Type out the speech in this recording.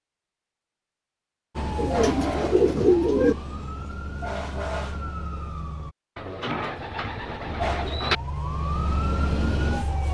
(no speech)